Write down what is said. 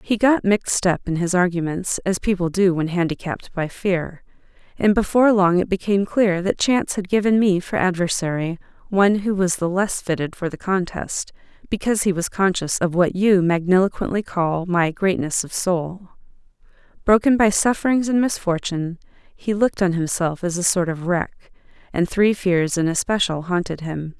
He got mixed up in his arguments, as people do when handicapped by fear, and before long it became clear that chance had given me for adversary one who was the less fitted for the contest, because he was conscious of what you magniloquently call my greatness of soul. Broken by sufferings and misfortune, he looked on himself as a sort of wreck, and 3 fears in especial haunted him.